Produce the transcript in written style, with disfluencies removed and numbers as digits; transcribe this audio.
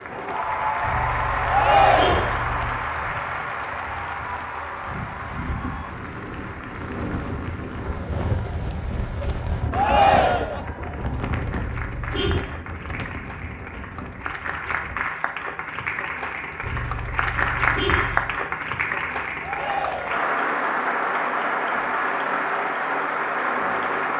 (no speech)